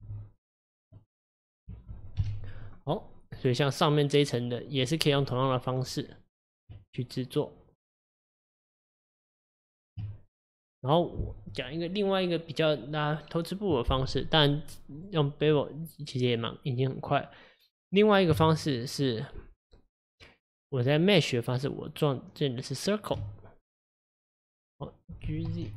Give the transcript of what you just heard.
好，所以像上面这一层的也是可以用同样的方式去制作。然后我讲另外一个比较大家投资不的方式，当然用 Bevel 其实已经很快。另外一个方式是我在 Mesh 的方式，我撞这里的是 Circle， GZ